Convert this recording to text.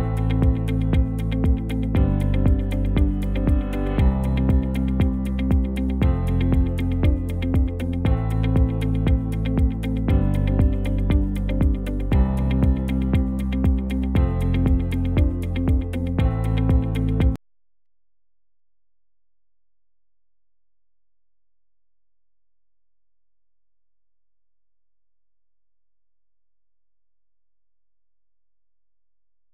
(no speech)